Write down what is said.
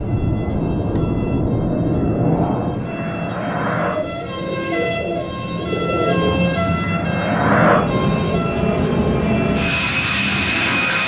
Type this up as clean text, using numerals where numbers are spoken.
(no speech)